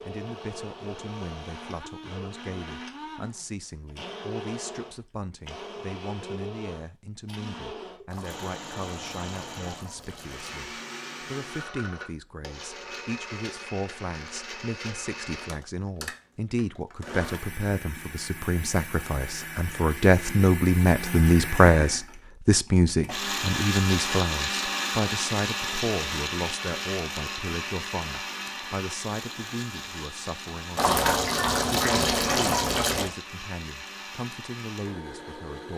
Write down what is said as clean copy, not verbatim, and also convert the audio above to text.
and in the bitter autumn wind they flutter almost gaily, unceasingly. All these strips of bunting, they wanton in the air, intermingle, and their bright colours shine out more conspicuously. There are 15 of these graves, each with its 4 flags, making 60 flags in all. Indeed, what could better prepare them for the supreme sacrifice, and for a death nobly met than these prayers, this music, and even these flowers, by the side of the poor who have lost their all by pillage or fire, by the side of the wounded who are suffering or dying, together, please, as a companion, comforting the lowliest with her adorable